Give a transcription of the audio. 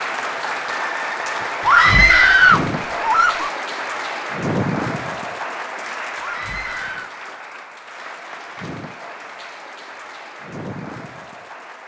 (no speech)